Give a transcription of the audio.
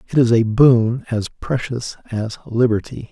It is a boon as precious as liberty.